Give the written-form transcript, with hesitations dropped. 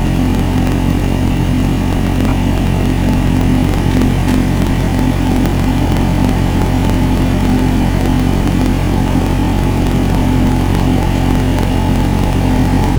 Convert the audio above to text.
(no speech)